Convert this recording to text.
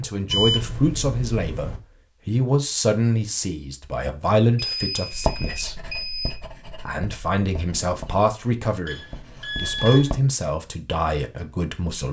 to enjoy the fruits of his labor, he was suddenly seized by a violent fit of sickness, and finding himself past recovery, disposed himself to die a good Mussulman.